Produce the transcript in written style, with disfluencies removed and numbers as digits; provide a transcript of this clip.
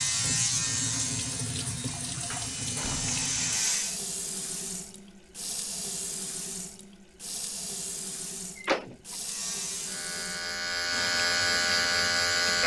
(no speech)